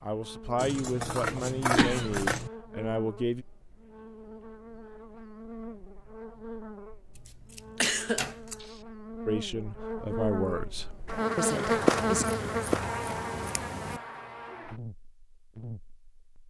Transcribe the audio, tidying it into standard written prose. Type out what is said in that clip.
I will supply you with what money you may need, and I will give you... of our words. Listen.